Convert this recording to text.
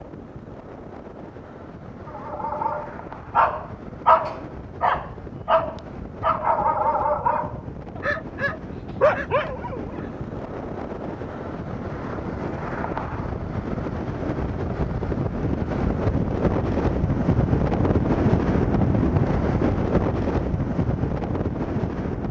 (no speech)